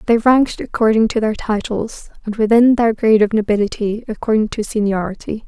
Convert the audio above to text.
They ranked according to their titles, and within their grade of nobility according to seniority.